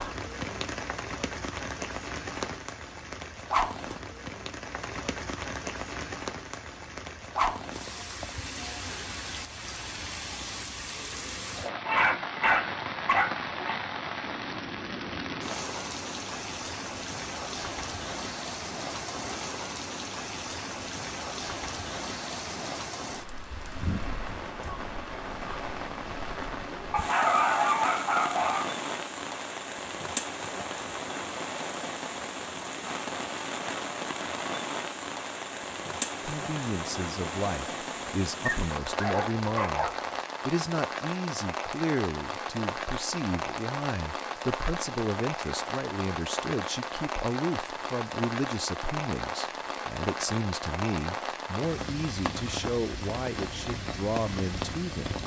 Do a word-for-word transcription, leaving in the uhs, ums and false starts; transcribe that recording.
Conveniences of life is uppermost in every mind. It is not easy clearly to perceive why the principle of interest, rightly understood, should keep aloof from religious opinions, and it seems to me more easy to show why it should draw men to them.